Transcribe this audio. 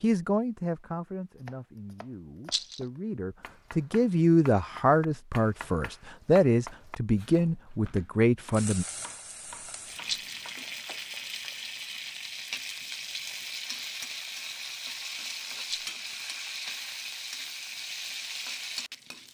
He is going to have confidence enough in you, the reader, to give you the hardest part first. That is, to begin with the great fundamental.